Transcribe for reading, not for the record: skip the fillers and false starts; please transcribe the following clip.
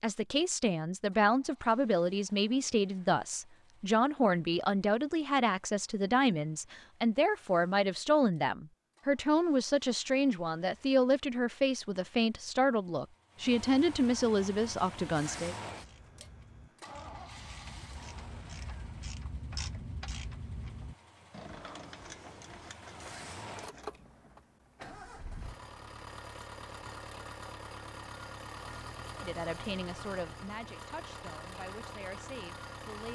As the case stands, the balance of probabilities may be stated thus. John Hornby undoubtedly had access to the diamonds, and therefore might have stolen them. Her tone was such a strange one that Thea lifted her face with a faint, startled look. She attended to Miss Elizabeth's octagon stick. At obtaining a sort of magic touchstone by which they are saved for later.